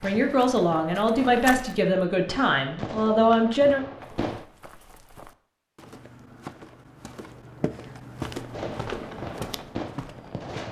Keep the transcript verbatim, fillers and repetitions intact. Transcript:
Bring your girls along, and I'll do my best to give them a good time, although I'm gener-